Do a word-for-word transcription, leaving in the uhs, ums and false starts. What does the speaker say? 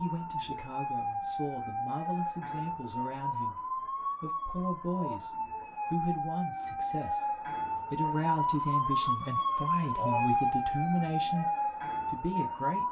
He went to Chicago and saw the marvelous examples around him of poor boys who had won success. It aroused his ambition and fired him with a determination to be a great